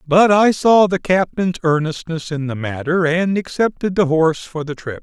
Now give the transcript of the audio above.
But I saw the captain's earnestness in the matter, and accepted the horse for the trip.